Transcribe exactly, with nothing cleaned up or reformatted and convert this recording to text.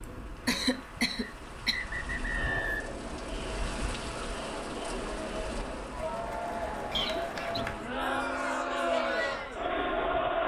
(no speech)